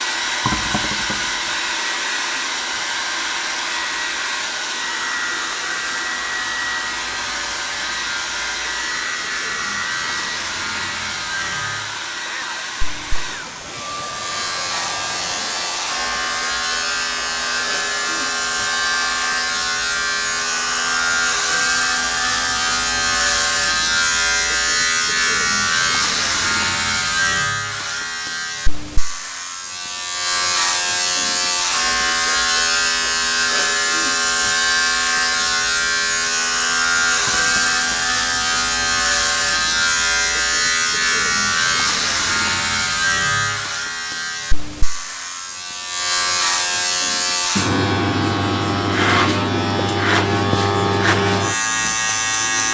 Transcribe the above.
(no speech)